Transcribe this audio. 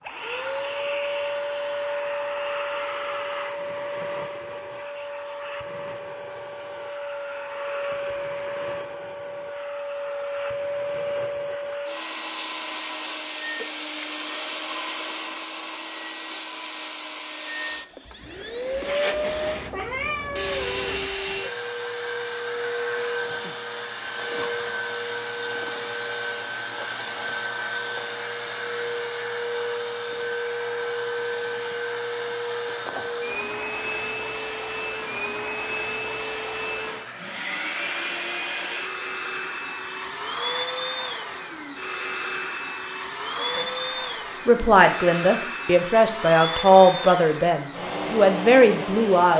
replied Glinda, impressed by our tall brother Ben, who had very blue eyes